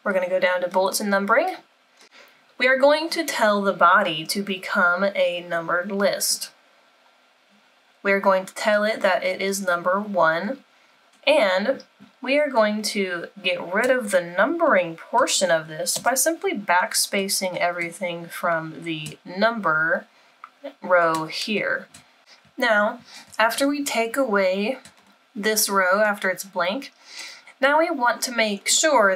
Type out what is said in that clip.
We're going to go down to bullets and numbering. We are going to tell the body to become a numbered list. We are going to tell it that it is number 1, and we are going to get rid of the numbering portion of this by simply backspacing everything from the number row here. Now, after we take away this row, after it's blank, now we want to make sure